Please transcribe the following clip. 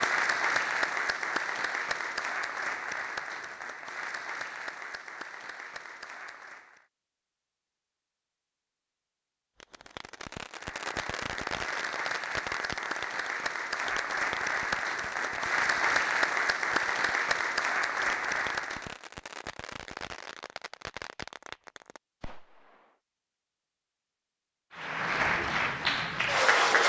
(no speech)